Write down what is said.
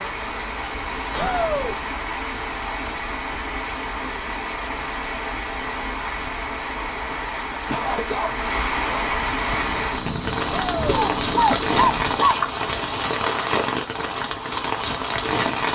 (no speech)